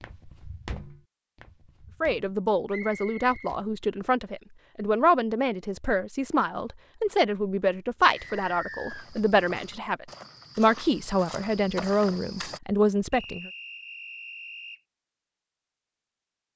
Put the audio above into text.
afraid of the bold and resolute outlaw who stood in front of him, and when Robin demanded his purse he smiled and said it would be better to fight for that article, and the better man should have it. The Marquise, however, had entered her own room, and was inspecting her